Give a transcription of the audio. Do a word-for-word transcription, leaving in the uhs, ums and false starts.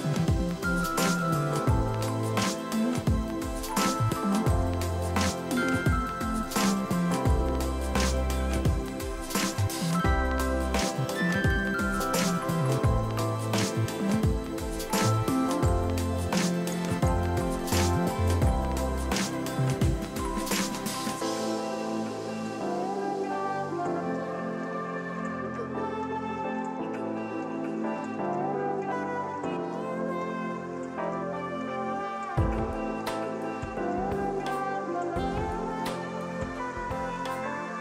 (no speech)